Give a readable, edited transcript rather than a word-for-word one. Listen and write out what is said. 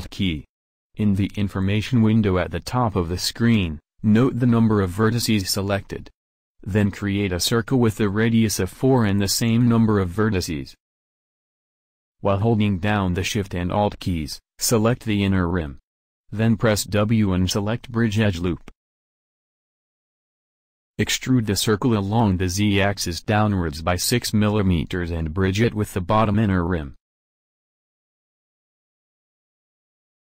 Shift key. In the information window at the top of the screen, note the number of vertices selected. Then create a circle with a radius of 4 and the same number of vertices. While holding down the Shift and Alt keys, select the inner rim. Then press W and select Bridge Edge Loop. Extrude the circle along the Z-axis downwards by 6 mm and bridge it with the bottom inner rim.